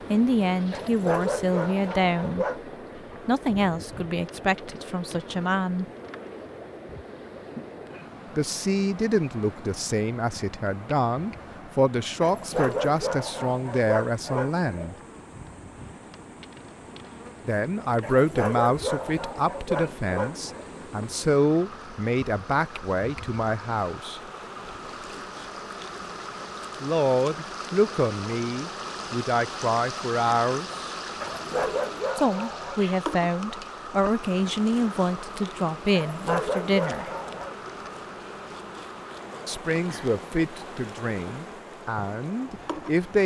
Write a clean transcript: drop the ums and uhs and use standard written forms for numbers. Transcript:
In the end, he wore Sylvia down. Nothing else could be expected from such a man. The sea didn't look the same as it had done, for the shocks were just as strong there as on land. Then I brought the mouth of it up to the fence, and so made a back way to my house. Lord, look on me, would I cry for hours? Some, we have found, are occasionally invited to drop in after dinner. Springs were fit to drink, and if they